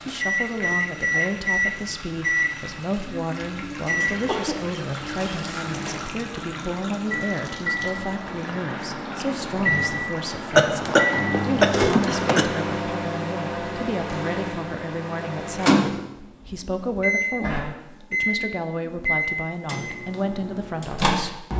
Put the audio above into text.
He shuffled along at the very top of his speed, his mouth watering, while the delicious odor of tripe and onions appeared to be borne on the air to his olfactory nerves, so strong is the force of fancy. Judith promised Fate to make her come no more, to be up and ready for her every morning at 7. He spoke a word of farewell, which Mr. Galloway replied to by a nod, and went into the front office.